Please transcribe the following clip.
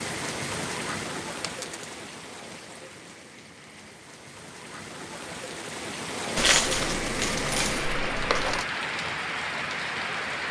(no speech)